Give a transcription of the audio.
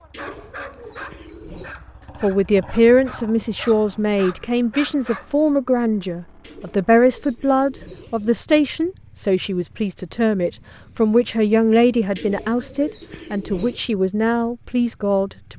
For with the appearance of Mrs. Shaw's maid came visions of former grandeur, of the Beresford blood, of the station, so she was pleased to term it, from which her young lady had been ousted, and to which she was now, please God, to